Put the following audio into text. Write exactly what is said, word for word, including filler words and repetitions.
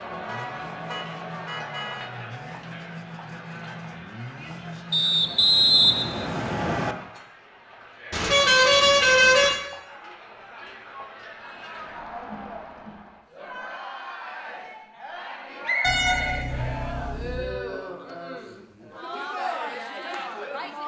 (no speech)